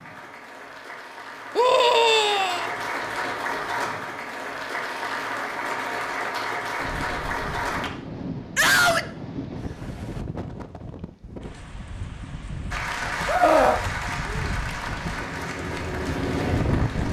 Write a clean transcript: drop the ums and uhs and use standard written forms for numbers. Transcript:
(no speech)